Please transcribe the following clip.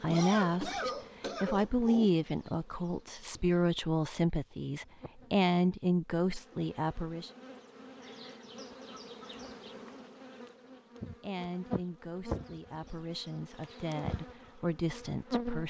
I am asked if I believe in occult spiritual sympathies and in ghostly apparitions. Of dead or distant persons.